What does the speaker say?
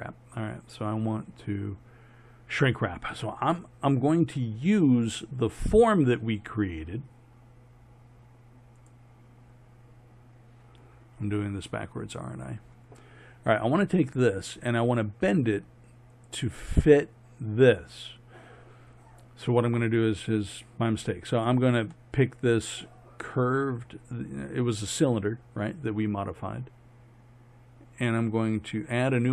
All right, so I want to shrink wrap. So I'm going to use the form that we created. I'm doing this backwards, aren't I? All right, I want to take this and I want to bend it to fit this. So what I'm going to do is my mistake. So I'm going to pick this curved, it was a cylinder, right, that we modified. And I'm going to add a new